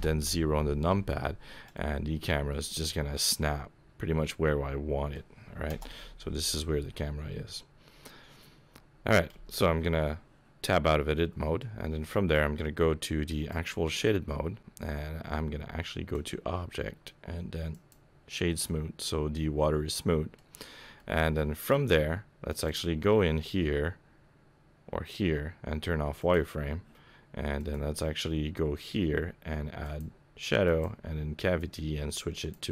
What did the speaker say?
then 0 on the numpad, and the camera is just gonna snap pretty much where I want it. All right, so this is where the camera is. All right, so I'm gonna tab out of edit mode, and then from there I'm gonna go to the actual shaded mode, and I'm gonna actually go to object and then shade smooth, so the water is smooth. And then from there, let's actually go in here or here and turn off wireframe, and then let's actually go here and add shadow and then cavity and switch it to